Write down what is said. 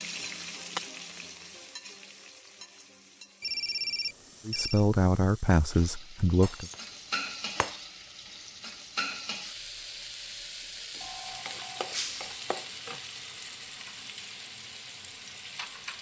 We spelled out our passes and looked.